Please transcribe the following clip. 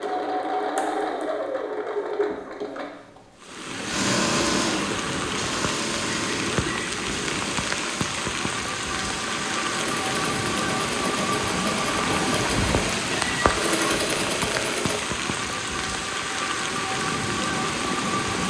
(no speech)